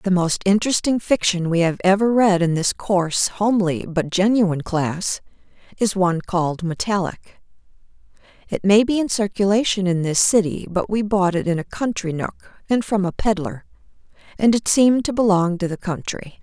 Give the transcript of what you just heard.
The most interesting fiction we have ever read in this coarse, homely, but genuine class is one called Metallic. It may be in circulation in this city, but we bought it in a country nook and from a peddler, and it seemed to belong to the country.